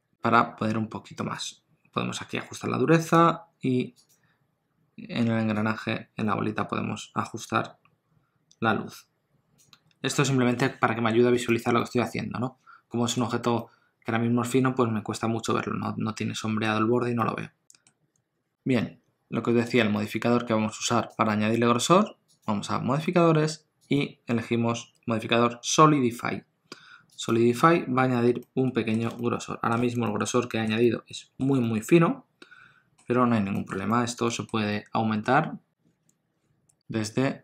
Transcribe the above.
para poder un poquito más. Podemos aquí ajustar la dureza y en el engranaje, en la bolita, podemos ajustar la luz. Esto es simplemente para que me ayude a visualizar lo que estoy haciendo, ¿no? Como es un objeto que ahora mismo es fino, pues me cuesta mucho verlo, no tiene sombreado el borde y no lo veo. Bien, lo que os decía, el modificador que vamos a usar para añadirle grosor, vamos a modificadores y elegimos modificador Solidify. Solidify va a añadir un pequeño grosor. Ahora mismo el grosor que he añadido es muy fino, pero no hay ningún problema. Esto se puede aumentar desde